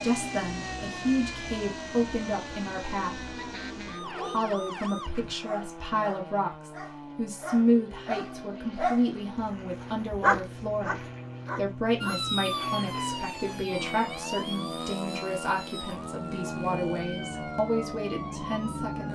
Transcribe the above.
Just then, a huge cave opened up in our path, hollowed from a picturesque pile of rocks whose smooth heights were completely hung with underwater flora. Their brightness might unexpectedly attract certain dangerous occupants of these waterways. Always waited 10 seconds